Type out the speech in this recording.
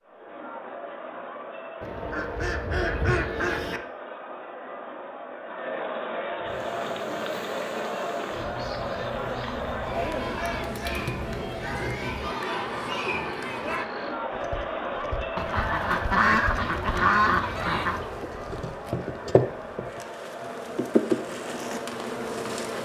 (no speech)